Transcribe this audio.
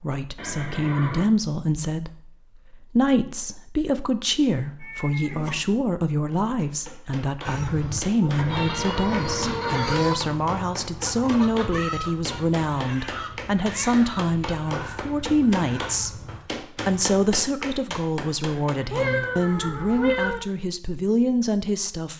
Right so came in a damsel and said, Knights, be of good cheer, for ye are sure of your lives, and that I heard say my lord Sir Darras. And there Sir Marhaus did so nobly that he was renowned, and had sometime down 40 knights. And so the circlet of gold was rewarded him, then to bring after his pavilions and his stuff